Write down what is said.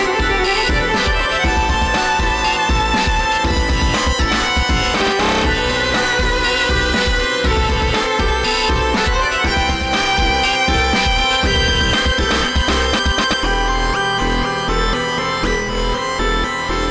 (no speech)